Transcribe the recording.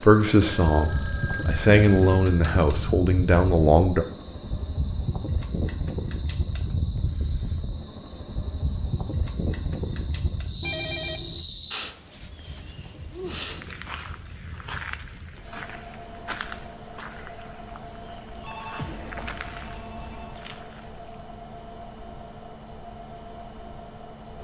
Fergus's song. I sang it alone in the house, holding down the long dark.